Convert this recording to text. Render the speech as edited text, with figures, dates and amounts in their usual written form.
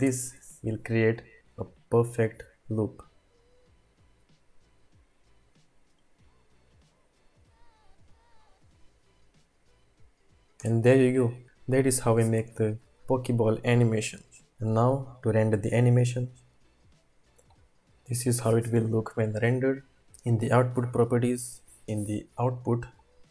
This will create a perfect loop. And there you go. That is how we make the Pokeball animation. And now to render the animation. This is how it will look when rendered. In the output properties, in the output,